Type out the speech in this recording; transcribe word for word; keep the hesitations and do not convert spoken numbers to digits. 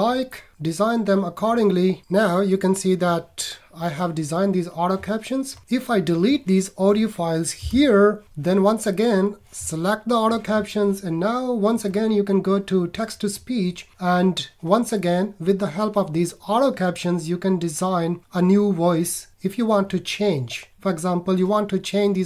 like, design them accordingly. Now you can see that I have designed these auto captions. If I delete these audio files here, then once again, select the auto captions, and now once again you can go to text to speech, and once again with the help of these auto captions you can design a new voice if you want to change. For example, you want to change these